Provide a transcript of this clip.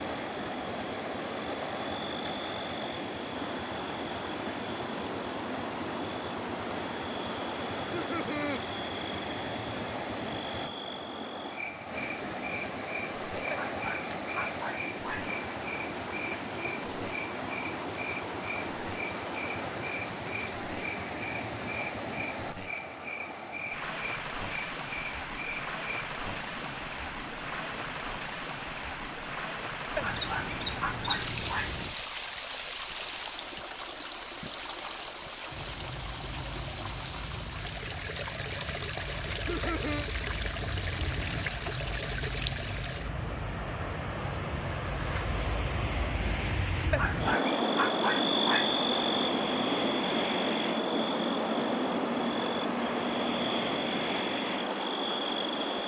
(no speech)